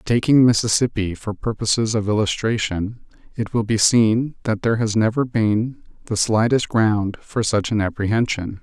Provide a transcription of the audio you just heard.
Taking Mississippi for purposes of illustration, it will be seen that there has never been the slightest ground for such an apprehension.